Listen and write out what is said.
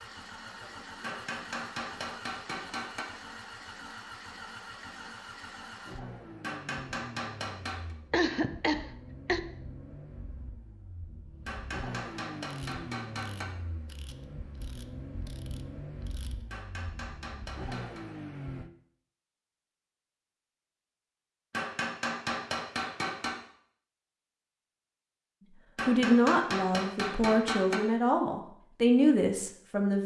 Who did not love the poor children at all. They knew this from the